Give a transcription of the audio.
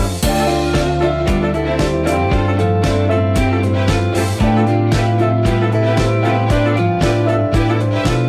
(no speech)